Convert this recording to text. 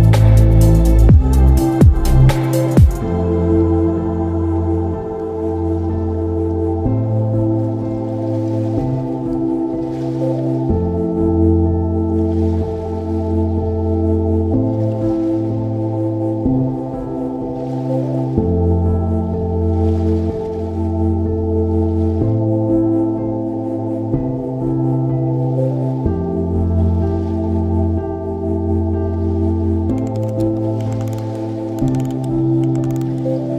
(no speech)